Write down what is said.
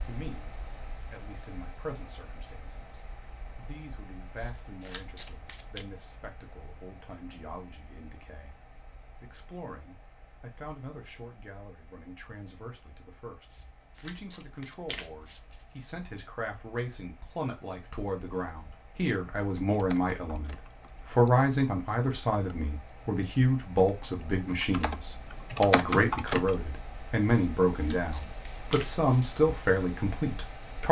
To me, at least in my present circumstances, these would be vastly more interesting than this spectacle of old-time geology in decay. Exploring, I found another short gallery running transversely to the first. Reaching for the control board, he sent his craft racing plummet-like toward the ground. Here I was more in my element, for rising on either side of me were the huge bulks of big machines, all greatly corroded, and many broken down, but some still fairly complete.